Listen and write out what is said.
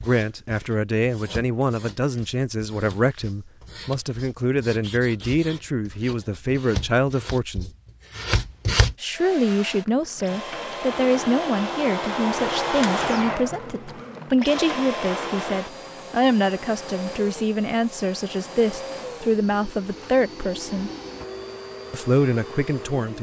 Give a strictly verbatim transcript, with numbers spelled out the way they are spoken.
Grant, after a day in which any one of a dozen chances would have wrecked him, must have concluded that in very deed and truth he was the favorite child of fortune. "Surely you should know, sir, that there is no one here to whom such things can be presented." When Genji heard this, he said, "I am not accustomed to receive an answer such as this through the mouth of a third person." Flowed in a quickened torrent